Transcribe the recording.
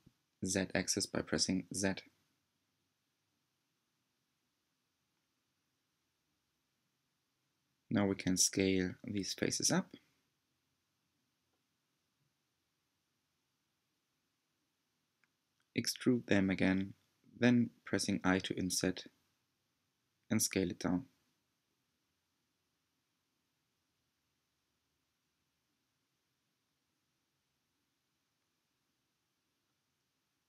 Z-axis by pressing Z. Now we can scale these faces up. Extrude them again, then pressing I to inset and scale it down.